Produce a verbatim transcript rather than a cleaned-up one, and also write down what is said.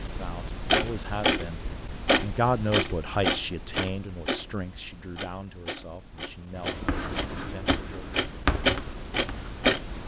about, always has been. And God knows what heights she attained and what strength she drew down to herself when she knelt and